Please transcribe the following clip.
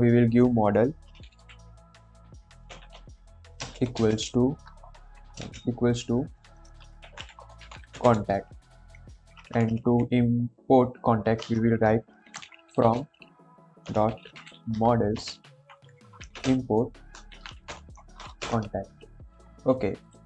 we will give model equals to contact, and to import contact we will write from dot models import contact. Okay,